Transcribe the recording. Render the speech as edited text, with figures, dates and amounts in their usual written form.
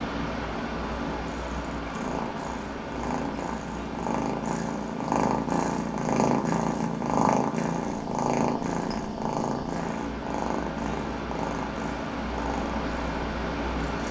(no speech)